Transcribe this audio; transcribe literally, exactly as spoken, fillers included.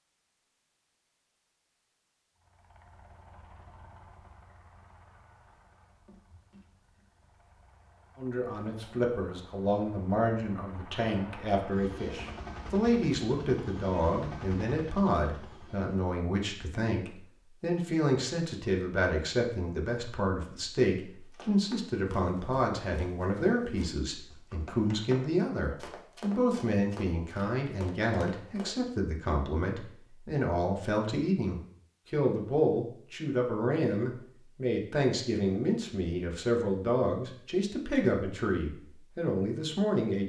Flounder on its flippers along the margin of the tank after a fish. The ladies looked at the dog and then at Pod, not knowing which to thank. Then, feeling sensitive about accepting the best part of the steak, insisted upon Pod's having one of their pieces, and Coonskin the other. And both men, being kind and gallant, accepted the compliment, and all fell to eating. Killed a bull, chewed up a ram, made Thanksgiving mincemeat of several dogs, chased a pig up a tree, and only this morning ate